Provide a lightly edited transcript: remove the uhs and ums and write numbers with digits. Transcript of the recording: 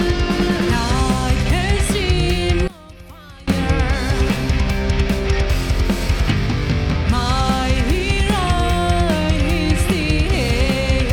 (no speech)